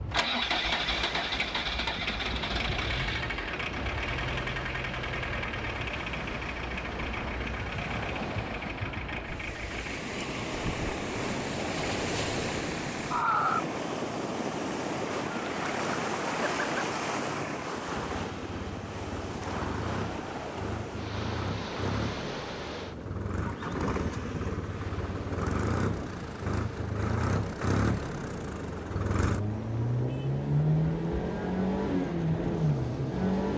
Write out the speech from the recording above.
(no speech)